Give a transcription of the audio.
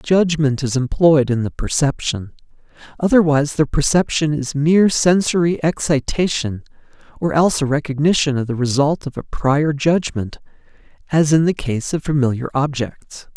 Judgment is employed in the perception. Otherwise, the perception is mere sensory excitation, or else a recognition of the result of a prior judgment, as in the case of familiar objects.